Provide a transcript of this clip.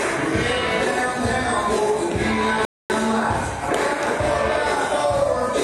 (no speech)